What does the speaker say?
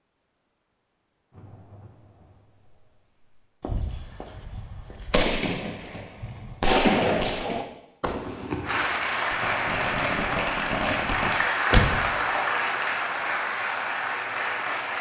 (no speech)